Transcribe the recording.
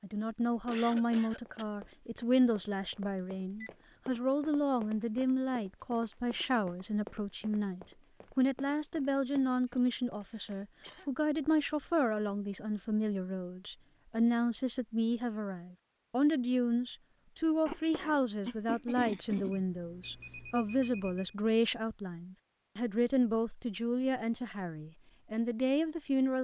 I do not know how long my motor car, its windows lashed by rain, has rolled along in the dim light caused by showers and approaching night, when at last the Belgian non-commissioned officer who guided my chauffeur along these unfamiliar roads announces that we have arrived. On the dunes, 2 or 3 houses without lights in the windows are visible as greyish outlines. I had written both to Julia and to Harry, and the day of the funeral